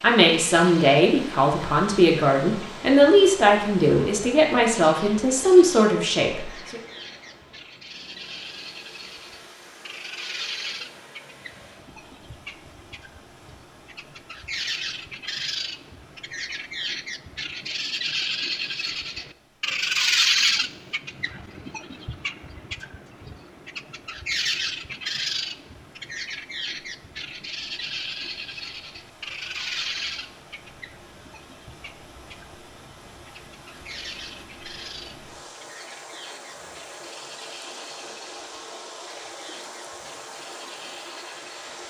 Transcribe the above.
I may someday be called upon to be a garden, and the least I can do is to get myself into some sort of shape.